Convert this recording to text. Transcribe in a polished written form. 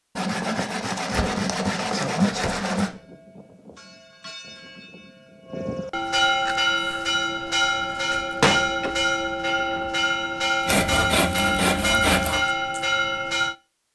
(no speech)